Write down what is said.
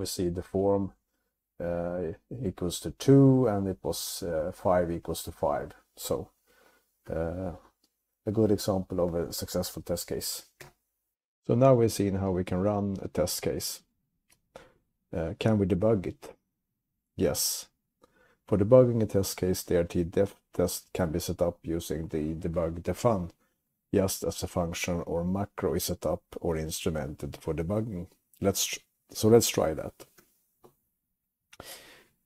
see the form equals to 2, and it was 5 equals to 5. So a good example of a successful test case. So now we've seen how we can run a test case. Can we debug it? Yes. For debugging a test case, the DRT-def test can be set up using the debug defun, just as a function or macro is set up or instrumented for debugging. Let's try that.